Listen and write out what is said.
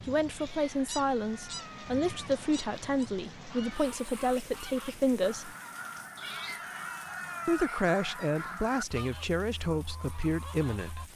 She went for a place in silence and lifted the fruit out tenderly with the points of her delicate taper fingers. Through the crash and blasting of cherished hopes appeared imminent.